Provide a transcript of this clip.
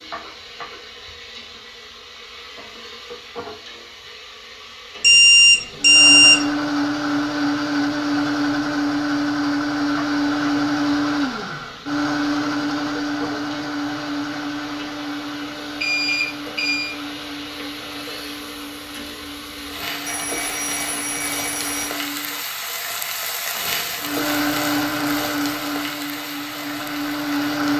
(no speech)